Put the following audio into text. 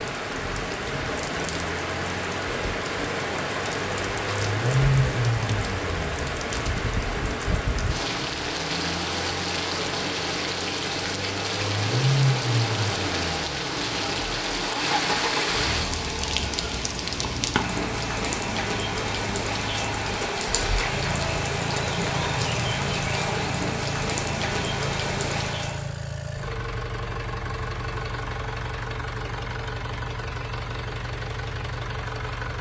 (no speech)